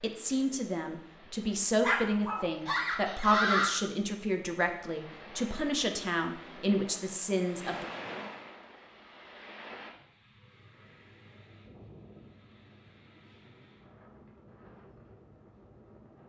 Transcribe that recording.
It seemed to them to be so fitting a thing that Providence should interfere directly to punish a town in which the sins of the